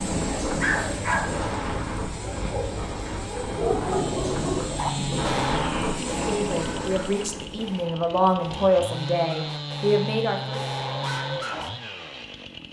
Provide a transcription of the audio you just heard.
We have reached the evening of a long and toilsome day. We have made our